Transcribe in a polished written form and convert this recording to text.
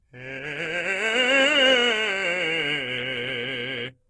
(no speech)